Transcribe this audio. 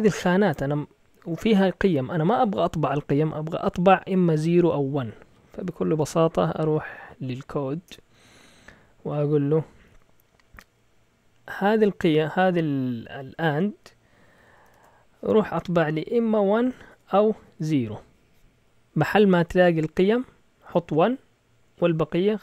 هذه الخانات أنا وفيها قيم، أنا ما أبغى أطبع القيم، أبغى أطبع إما 0 أو 1. فبكل بساطة أروح للكود وأقول له هذه القيم، هذه الآند روح أطبع لي إما 1 أو 0. محل ما تلاقي القيم حط 1 والبقية